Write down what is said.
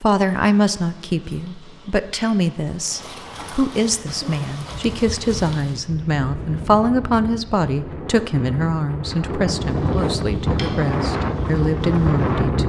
Father, I must not keep you, but tell me this. Who is this man? She kissed his eyes and mouth, and falling upon his body, took him in her arms and pressed him closely to her breast. There lived in Normandy